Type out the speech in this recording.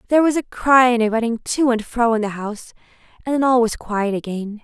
There was a crying and a running to and fro in the house, and then all was quiet again.